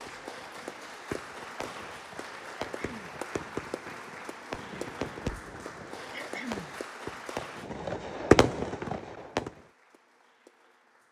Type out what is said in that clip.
(no speech)